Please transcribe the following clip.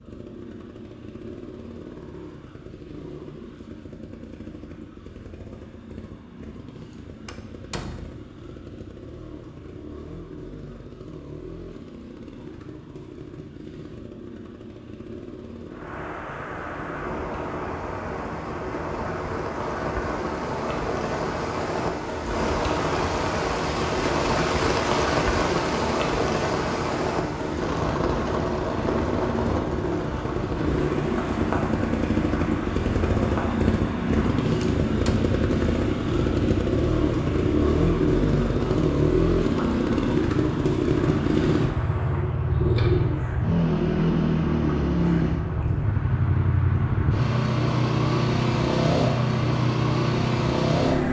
(no speech)